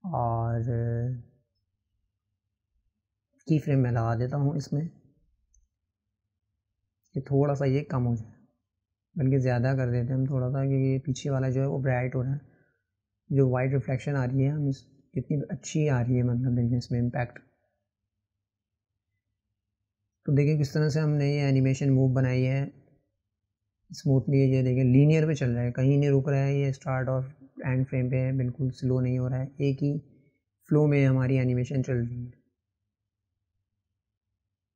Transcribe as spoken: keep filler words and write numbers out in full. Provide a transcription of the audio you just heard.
और की फ्रेम मैं लगा देता हूँ इसमें कि थोड़ा सा ये कम हो जाए, बल्कि ज़्यादा कर देते हैं हम थोड़ा सा, क्योंकि पीछे वाला जो है वो ब्राइट हो रहा है। जो वाइट रिफ्लेक्शन आ रही है हम इस कितनी अच्छी आ रही है, मतलब देखिए इसमें इम्पैक्ट। तो देखिए किस तरह से हमने ये एनिमेशन मूव बनाई है स्मूथली। ये देखिए लीनियर पे चल रहा है, कहीं नहीं रुक रहा है, ये स्टार्ट और एंड फ्रेम पे है, बिल्कुल स्लो नहीं हो रहा है, एक ही फ्लो में हमारी एनिमेशन चल रही है।